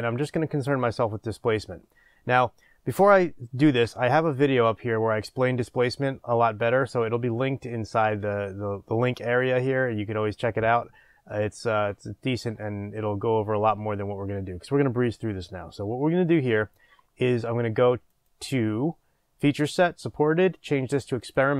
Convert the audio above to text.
and I'm just going to concern myself with displacement. Now, before I do this, I have a video up here where I explain displacement a lot better, so it'll be linked inside the link area here. You can always check it out. It's decent, and it'll go over a lot more than what we're going to do, because we're going to breeze through this now. So what we're going to do here is I'm going to go to Feature Set, Supported, change this to Experiment.